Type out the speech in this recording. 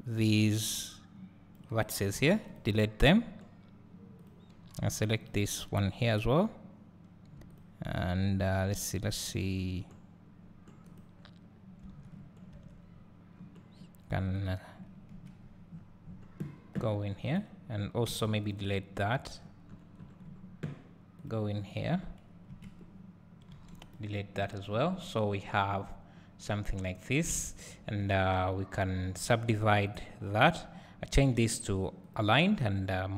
these, what says here, delete them. I'll select this one here as well, and let's see, can go in here and also maybe delete that, go in here, delete that as well. So we have something like this, and we can subdivide that, change this to aligned, and